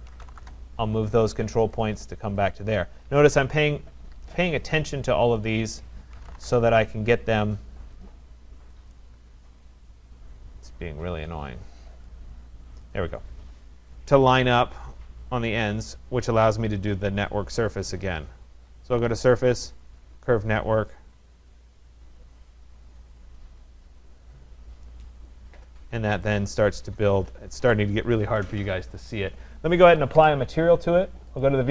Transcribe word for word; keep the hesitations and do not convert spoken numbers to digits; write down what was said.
I'll move those control points to come back to there. Notice I'm paying, paying attention to all of these so that I can get them. It's being really annoying. There we go. To line up on the ends, which allows me to do the network surface again. So I'll go to Surface, Curve Network, and that then starts to build. It's starting to get really hard for you guys to see it. Let me go ahead and apply a material to it. We'll go to the